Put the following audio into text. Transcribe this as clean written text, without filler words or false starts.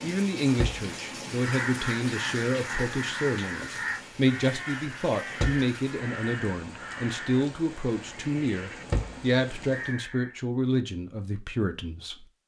Even the English church, though it had retained a share of cultish ceremonies, may justly be thought too naked and unadorned, and still to approach too near the abstract and spiritual religion of the Puritans.